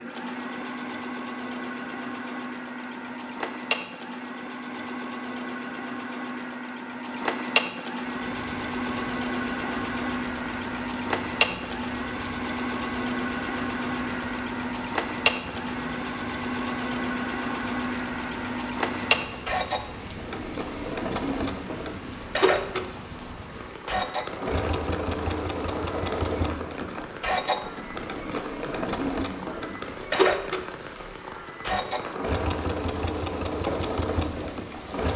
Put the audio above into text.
(no speech)